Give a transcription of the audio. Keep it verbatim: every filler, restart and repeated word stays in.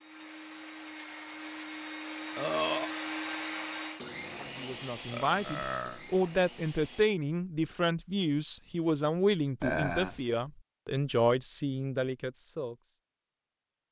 He was not invited, or that entertaining different views he was unwilling to interfere, enjoyed seeing delicate silks.